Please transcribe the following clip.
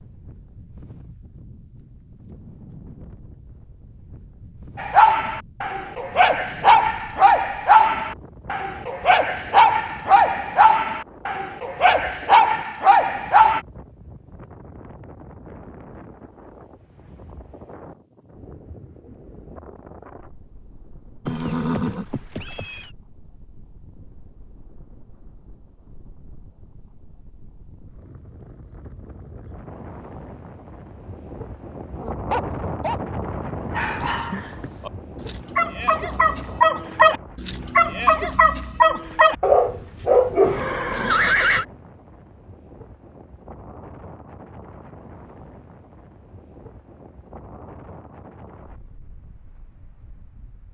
(no speech)